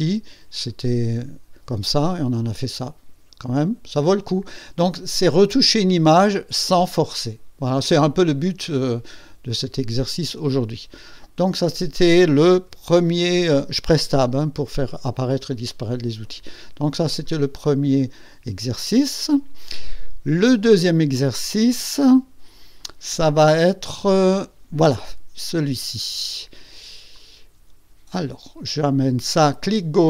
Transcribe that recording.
c'était comme ça et on en a fait ça. Quand même, ça vaut le coup. Donc, c'est retoucher une image sans forcer. Voilà, c'est un peu le but de cet exercice aujourd'hui. Donc, ça, c'était le premier... je presse Tab hein, pour faire apparaître et disparaître les outils. Donc, ça, c'était le premier exercice. Le deuxième exercice, ça va être... voilà, celui-ci. Alors, j'amène ça, clic gauche.